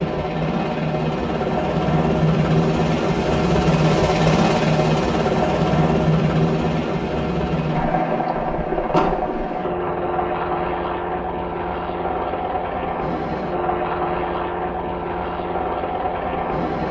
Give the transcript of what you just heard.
(no speech)